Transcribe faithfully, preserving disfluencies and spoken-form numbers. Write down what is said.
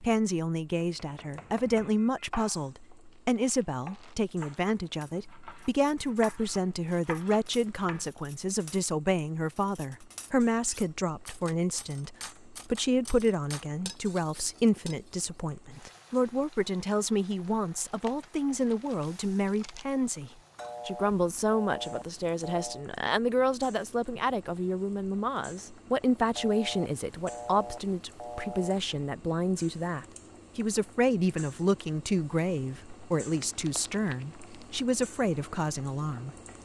Pansy only gazed at her, evidently much puzzled, and Isabel, taking advantage of it, began to represent to her the wretched consequences of disobeying her father. Her mask had dropped for an instant, but she had put it on again, to Ralph's infinite disappointment. Lord Warburton tells me he wants, of all things in the world, to marry Pansy. She grumbled so much about the stairs at Heston, and the girls had that sloping attic over your room and Mamma's. What infatuation is it? What obstinate prepossession that blinds you to that? He was afraid even of looking too grave, or at least too stern. She was afraid of causing alarm.